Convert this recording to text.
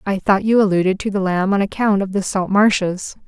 I thought you alluded to the lamb on account of the salt marshes.